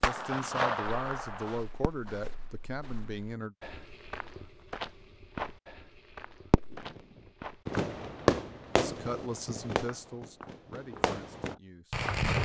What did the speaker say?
Just inside the rise of the low quarterdeck, the cabin being entered. Cutlasses and pistols ready for instant use.